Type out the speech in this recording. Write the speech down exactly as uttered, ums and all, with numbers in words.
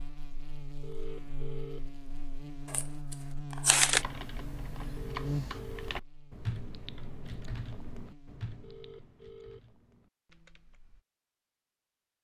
(no speech)